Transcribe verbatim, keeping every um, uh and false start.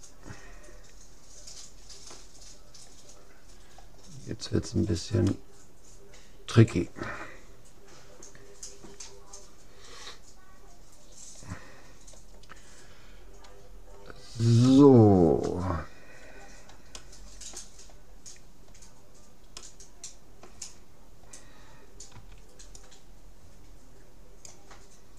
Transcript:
Jetzt wird es ein bisschen tricky. So.